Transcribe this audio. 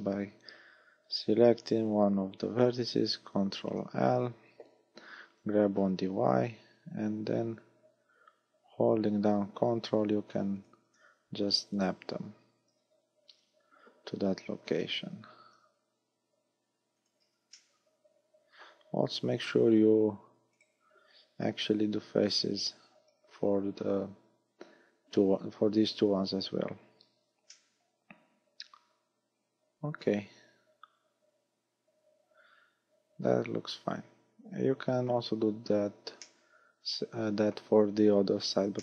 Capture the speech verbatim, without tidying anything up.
by selecting one of the vertices, control L, grab on the Y, and then holding down control you can just snap them to that location. Also make sure you actually do faces for the two for these two ones as well. Okay, that looks fine. You can also do that uh, that for the other side, but